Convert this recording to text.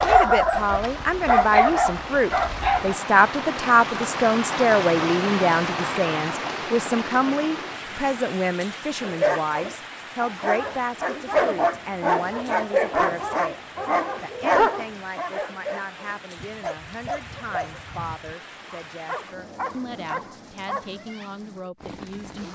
Wait a bit, Polly. I'm going to buy you some fruit. They stopped at the top of the stone stairway leading down to the sands, where some comely peasant women, fishermen's wives, held great baskets of fruits, and in one hand was a pair of scales. "That anything like this might not happen again in 100 times, Father," said Jasper, and let out, Tad taking along the rope that he used in